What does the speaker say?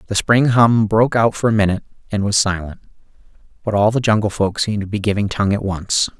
The spring hum broke out for a minute and was silent, but all the jungle folk seemed to be giving tongue at once.